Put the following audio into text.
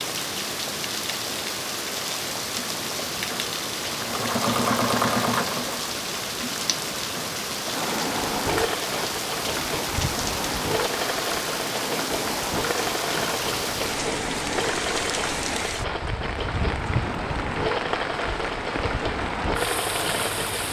(no speech)